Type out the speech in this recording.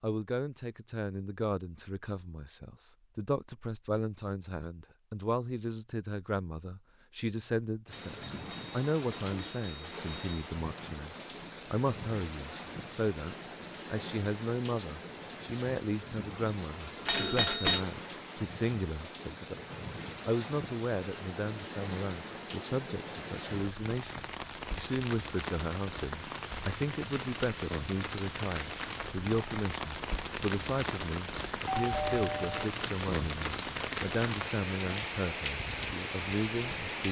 I will go and take a turn in the garden to recover myself." The doctor pressed Valentine's hand, and while he visited her grandmother, she descended the steps. "I know what I am saying," continued the Marchioness. "I must hurry you, so that, as she has no mother, she may at least have a grandmother to bless her marriage." "'Tis singular," said the doctor. "I was not aware that Madame de Saint Méran was subject to such hallucinations." She soon whispered to her husband, "I think it would be better for me to retire, with your permission, for the sight of me appears still to afflict your mind. Madame de Saint Méran purposed of moving as